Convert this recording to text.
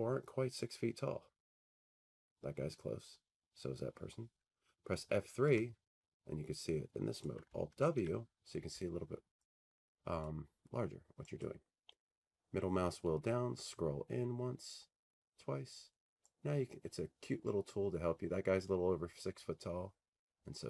aren't quite 6 feet tall. That guy's close. So is that person. Press F3, and you can see it in this mode. Alt-W, so you can see a little bit larger what you're doing. Middle mouse wheel down, scroll in once, twice. Now you can, it's a cute little tool to help you. That guy's a little over 6 foot tall, and so